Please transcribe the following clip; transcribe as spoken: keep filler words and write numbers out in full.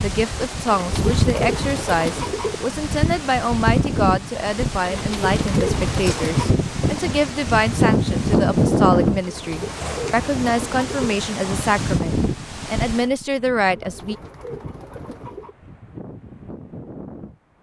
The gift of tongues which they exercised was intended by Almighty God to edify and enlighten the spectators, and to give divine sanction to the apostolic ministry, recognize confirmation as a sacrament, and administer the rite as we